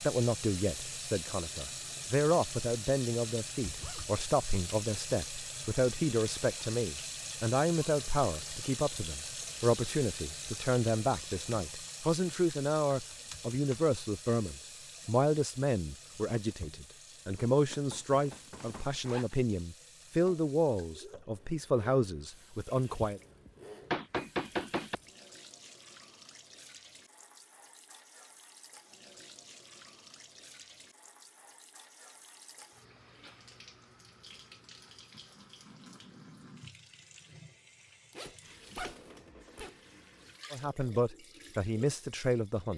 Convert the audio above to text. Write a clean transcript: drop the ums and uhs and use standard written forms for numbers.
"That will not do yet," said Connachar. "They are off without bending of their feet, or stopping of their step, without heed or respect to me, and I am without power to keep up to them, or opportunity to turn them back this night." 'Twas in truth an hour of universal ferment. Mildest men were agitated, and commotion, strife of passion and opinion filled the walls of peaceful houses with unquiet. What happened but that he missed the trail of the hunt.